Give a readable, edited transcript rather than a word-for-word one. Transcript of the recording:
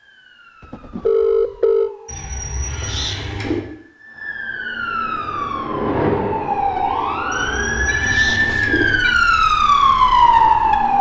(no speech)